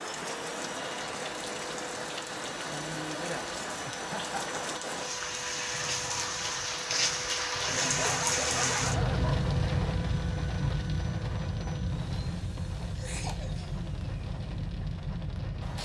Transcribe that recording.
(no speech)